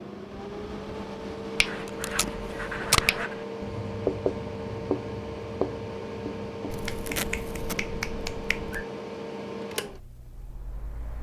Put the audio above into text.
(no speech)